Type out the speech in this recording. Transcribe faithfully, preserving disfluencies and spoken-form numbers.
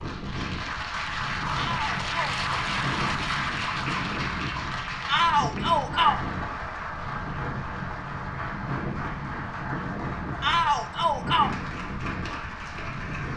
Ow! Ow! Ow! Ow! Ow! Ow!